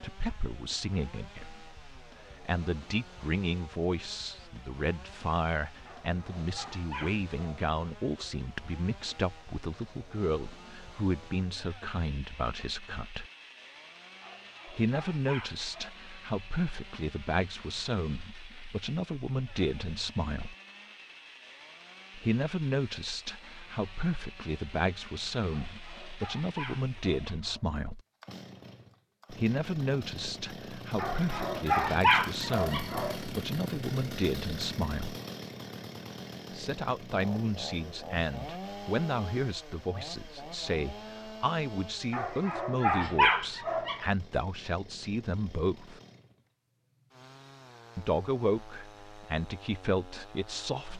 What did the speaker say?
Pepper was singing again, and the deep ringing voice, the red fire, and the misty waving gown all seemed to be mixed up with the little girl who had been so kind about his cut. He never noticed how perfectly the bags were sewn, but another woman did and smiled. He never noticed how perfectly the bags were sewn, but another woman did and smiled. He never noticed how perfectly the bags were sewn, but another woman did and smiled. Set out thy moon seeds, and, when thou hearest the voices, say, I would see both Mouldiwarps, and thou shalt see them both. Dog awoke, and Dickie felt its soft